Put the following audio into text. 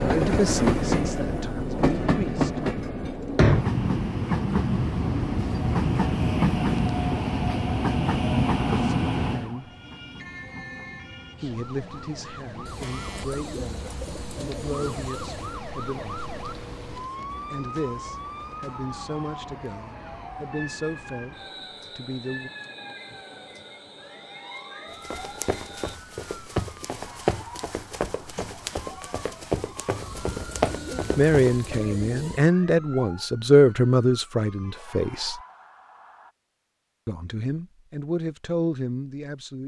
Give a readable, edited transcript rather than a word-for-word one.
into the sea since that time has been increased. He had lifted his hand in great wonder from the blow he had been offered. And this had been so much to God, had been so felt to be the... Marian came in and at once observed her mother's frightened face. Gone to him and would have told him the absolute